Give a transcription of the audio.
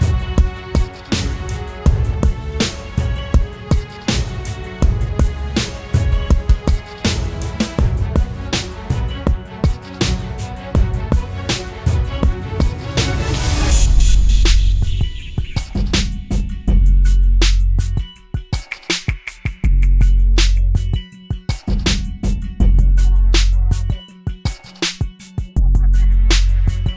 (no speech)